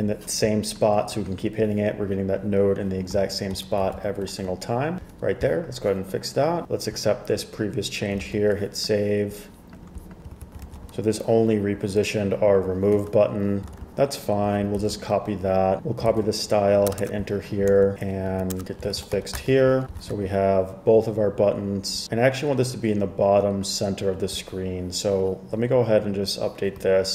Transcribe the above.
in the same spot so we can keep hitting it. We're getting that node in the exact same spot every single time. Right there. Let's go ahead and fix that. Let's accept this previous change here, hit save. So this only repositioned our remove button. That's fine. We'll just copy that. We'll copy the style, hit enter here, and get this fixed here. So we have both of our buttons. And I actually want this to be in the bottom center of the screen. So let me go ahead and just update this.